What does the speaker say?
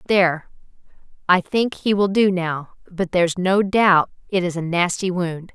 There. I think he will do now, but there's no doubt it is a nasty wound.